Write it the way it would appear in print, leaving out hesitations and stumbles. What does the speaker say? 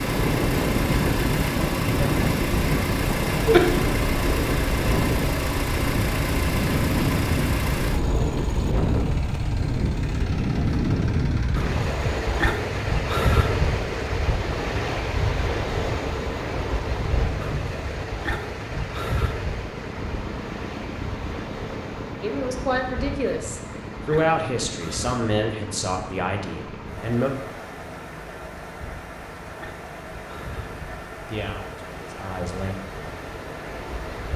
It was quite ridiculous. Throughout history, some men had sought the ideal, and his eyes went